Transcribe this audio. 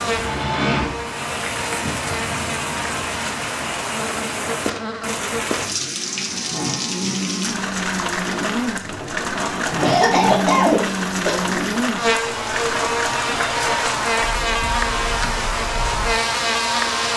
(no speech)